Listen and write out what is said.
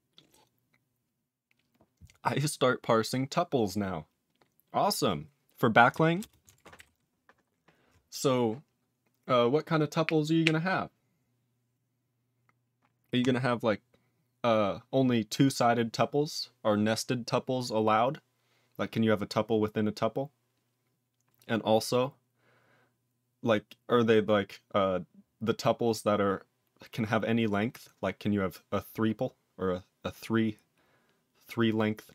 I start parsing tuples now. Awesome. For backlang. So, what kind of tuples are you going to have? Are you going to have like only two-sided tuples or nested tuples allowed? Like, can you have a tuple within a tuple? And also, like, are they like the tuples that can have any length? Like, can you have a threeple or a three length